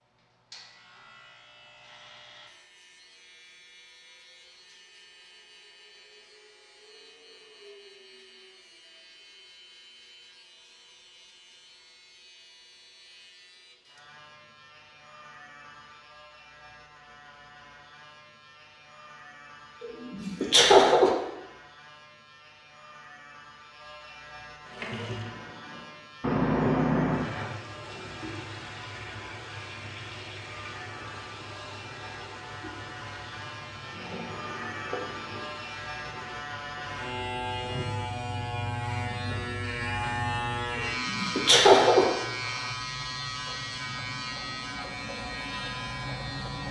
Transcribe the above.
(no speech)